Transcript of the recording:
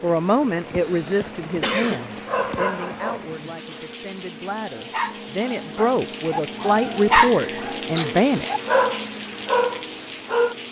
For a moment, it resisted his hand, bending outward like a descended ladder. Then it broke with a slight report and vanished.